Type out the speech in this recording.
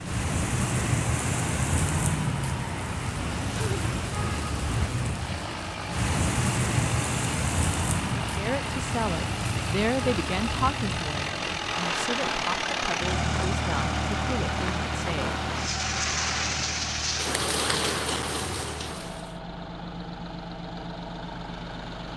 Carrot to salad. There they began talking to one another, and the servant popped the pebbles face down to hear what they might say.